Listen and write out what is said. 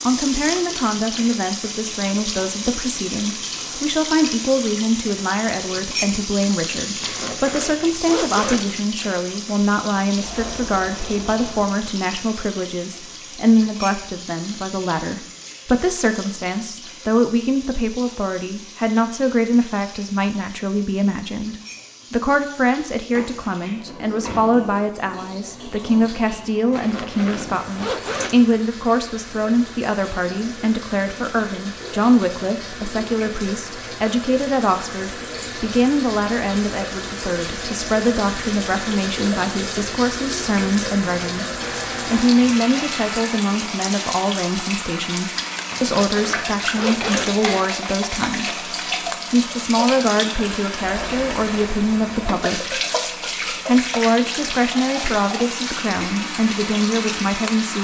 On comparing the conduct and events of this reign with those of the preceding, we shall find equal reason to admire Edward and to blame Richard, but the circumstance of opposition surely will not lie in the strict regard paid by the former to national privileges, and the neglect of them by the latter. But this circumstance, though it weakened the papal authority, had not so great an effect as might naturally be imagined. The court of France adhered to Clement, and was followed by its allies, the King of Castile and the King of Scotland. England, of course, was thrown into the other party, and declared for Urban. John Wycliffe, a secular priest, educated at Oxford, began in the latter end of Edward III to spread the doctrine of Reformation by his discourses, sermons, and writings, and he made many disciples amongst men of all ranks and stations, disorders, factions, and civil wars of those times. Hence the small regard paid to a character or the opinion of the public. Hence the large discretionary prerogatives of the crown, and the danger which might have ensued